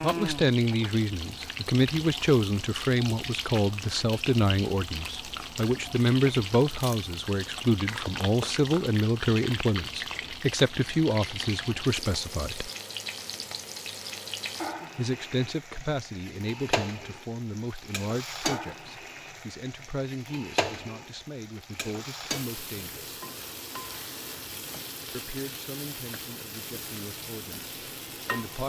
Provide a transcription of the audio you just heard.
Notwithstanding these reasons, the committee was chosen to frame what was called the Self-Denying Ordinance, by which the members of both houses were excluded from all civil and military employments, except a few offices which were specified. His extensive capacity enabled him to form the most enlarged projects. His enterprising genius was not dismayed with the boldest and most dangerous. There appeared some intention of rejecting this ordinance, and the